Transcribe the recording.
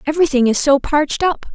Everything is so parched up.